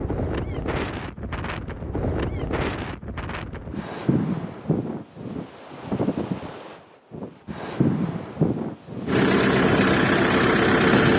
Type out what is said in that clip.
(no speech)